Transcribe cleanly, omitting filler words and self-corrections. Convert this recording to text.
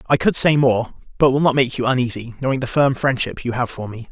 I could say more, but will not make you uneasy, knowing the firm friendship you have for me.